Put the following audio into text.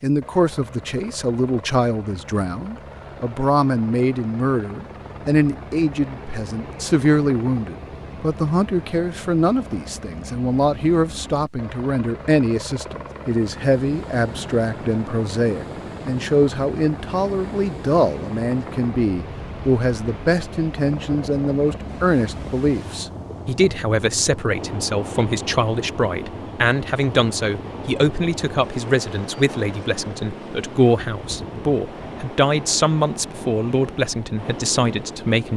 In the course of the chase, a little child is drowned, a Brahmin maiden murdered, and an aged peasant severely wounded. But the hunter cares for none of these things and will not hear of stopping to render any assistance. It is heavy, abstract, and prosaic, and shows how intolerably dull a man can be who has the best intentions and the most earnest beliefs. He did, however, separate himself from his childish bride, and, having done so, he openly took up his residence with Lady Blessington at Gore House. Bor had died some months before Lord Blessington had decided to make